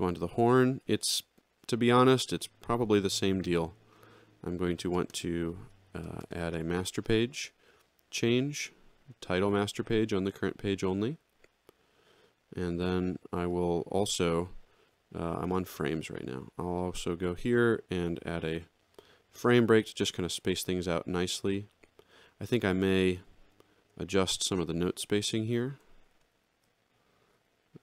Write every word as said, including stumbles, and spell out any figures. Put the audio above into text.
Go on to the horn. It's, to be honest, it's probably the same deal. I'm going to want to uh, add a master page change, title master page on the current page only. And then I will also, uh, I'm on frames right now. I'll also go here and add a frame break to just kind of space things out nicely. I think I may adjust some of the note spacing here.